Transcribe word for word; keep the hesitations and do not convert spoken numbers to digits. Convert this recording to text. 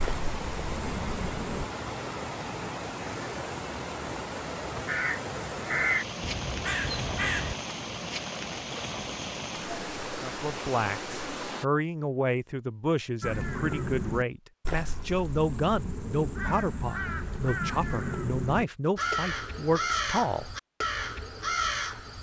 Of blacks, hurrying away through the bushes at a pretty good rate. Fast Joe, no gun, no powder puff, no chopper, no knife, no fight, works tall.